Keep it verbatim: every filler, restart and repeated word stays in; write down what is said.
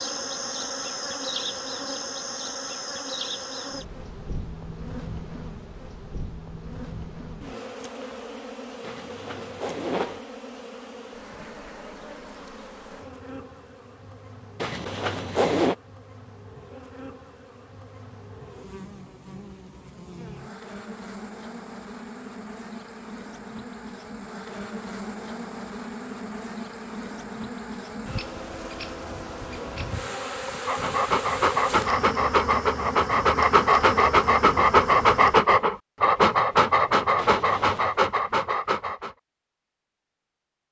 (no speech)